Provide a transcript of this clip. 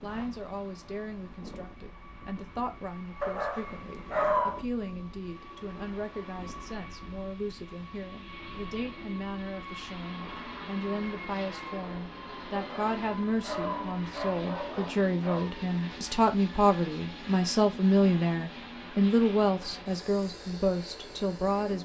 lines are always daringly constructed, and the thought rhyme appears frequently, appealing, indeed, to an unrecognized sense more elusive than hearing. The date and manner of the shame, and then the pious form, that God have mercy on the soul, the jury voted him, has taught me poverty, myself a millionaire, in little wealths as girls boast, till broad is